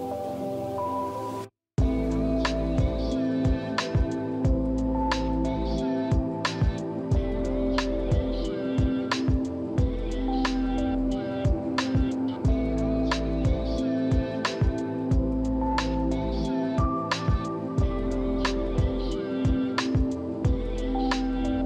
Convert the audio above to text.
(no speech)